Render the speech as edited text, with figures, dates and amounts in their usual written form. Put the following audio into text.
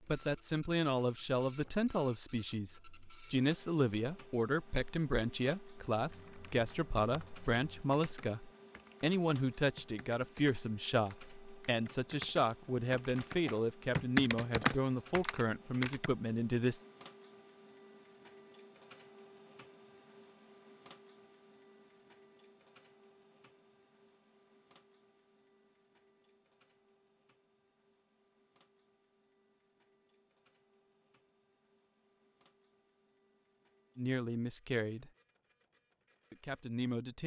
but that's simply an olive shell of the 10th olive species. Genus Olivia, order Pectenbranchia, class Gastropoda, branch Mollusca. Anyone who touched it got a fearsome shock, and such a shock would have been fatal if Captain Nemo had thrown the full current from his equipment into this. Nearly miscarried. Captain Nemo detained